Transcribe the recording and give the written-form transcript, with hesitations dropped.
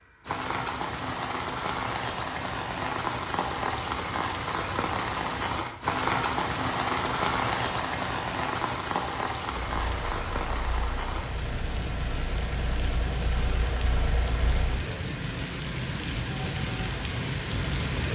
(no speech)